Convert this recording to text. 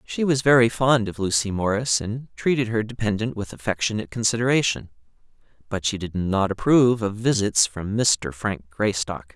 She was very fond of Lucy Morris and treated her dependent with affectionate consideration, but she did not approve of visits from Mr. Frank Greystock.